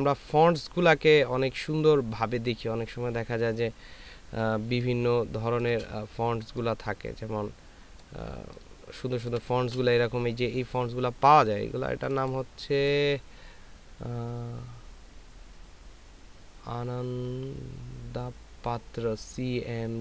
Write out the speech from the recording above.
আমরা ফন্টসগুলোকে অনেক সুন্দরভাবে দেখি। অনেক সময় দেখা যায় যে বিভিন্ন ধরনের ফন্টসগুলো থাকে, যেমন সুন্দর সুন্দর ফন্টসগুলো এরকম, এই যে এই ফন্টসগুলো পাওয়া যায়, এগুলো এটার নাম হচ্ছে আনন্দা পাত্র CM